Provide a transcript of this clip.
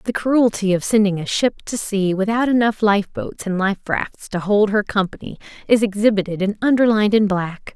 The cruelty of sending a ship to sea without enough lifeboats and life rafts to hold her company is exhibited and underlined in black.